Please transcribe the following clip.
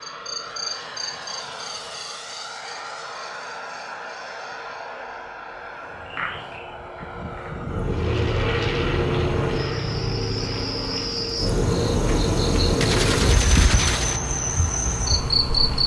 (no speech)